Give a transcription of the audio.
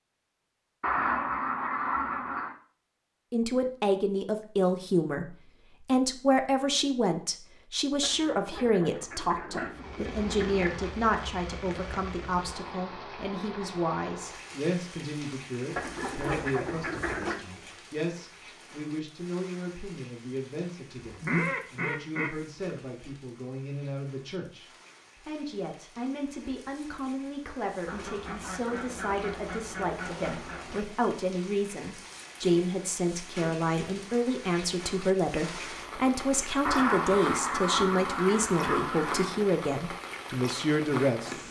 into an agony of ill humor, and wherever she went, she was sure of hearing it talked of. The engineer did not try to overcome the obstacle, and he was wise. Yes, continued the curate, apparently accustomed to this talk. Yes, we wish to know your opinion of the events of today, and what you have heard said by people going in and out of the church. And yet, I meant to be uncommonly clever in taking so decided a dislike to him, without any reason. Jane had sent Caroline an early answer to her letter, and was counting the days till she might reasonably hope to hear again. To Monsieur de Retz,